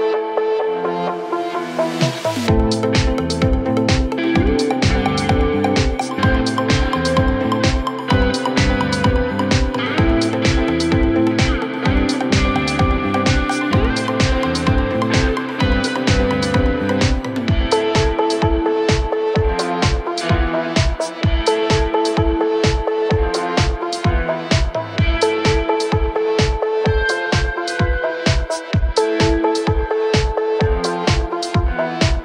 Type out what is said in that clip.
(no speech)